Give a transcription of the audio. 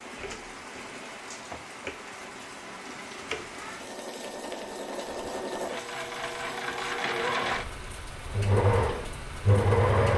(no speech)